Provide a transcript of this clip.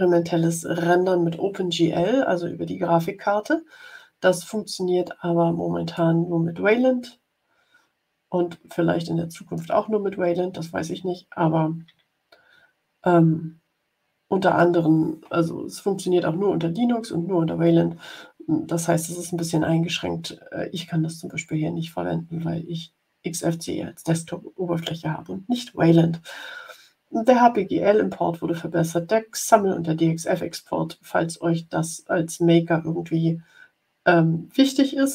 experimentelles Rendern mit OpenGL, also über die Grafikkarte. Das funktioniert aber momentan nur mit Wayland und vielleicht in der Zukunft auch nur mit Wayland, das weiß ich nicht, aber unter anderem, also es funktioniert auch nur unter Linux und nur unter Wayland. Das heißt, es ist ein bisschen eingeschränkt. Ich kann das zum Beispiel hier nicht verwenden, weil ich XFCE als Desktop-Oberfläche habe und nicht Wayland. Der HPGL-Import wurde verbessert, der XAML und der DXF-Export, falls euch das als Maker irgendwie wichtig ist.